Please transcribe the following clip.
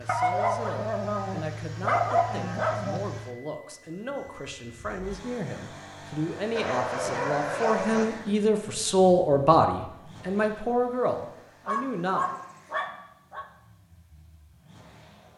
And I could not but think of his mournful looks, and no Christian friend is near him to do any office of love for him, either for soul or body. And my poor girl, I knew not